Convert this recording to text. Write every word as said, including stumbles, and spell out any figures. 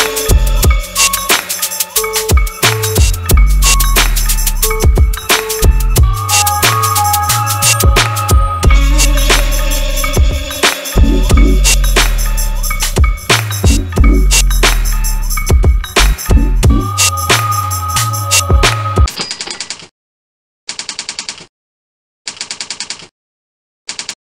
(no speech)